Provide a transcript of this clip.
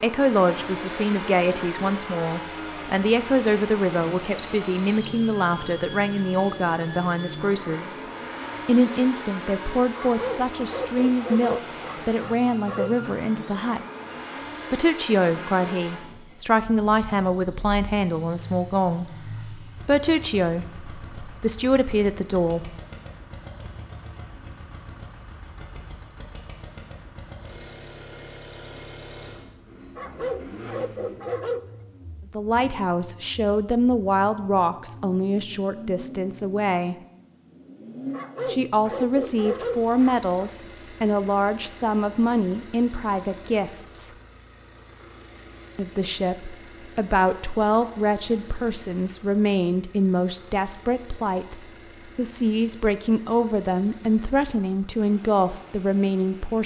Echo Lodge was the scene of gaieties once more, and the echoes over the river were kept busy mimicking the laughter that rang in the old garden behind the spruces. In an instant there poured forth such a stream of milk that it ran like a river into the hut. "Bertuccio!" cried he, striking a light hammer with a pliant handle on a small gong. "Bertuccio!" The steward appeared at the door. The lighthouse showed them the wild rocks only a short distance away. She also received 4 medals and a large sum of money in private gifts. Of the ship, about 12 wretched persons remained in most desperate plight, the seas breaking over them and threatening to engulf the remaining portion.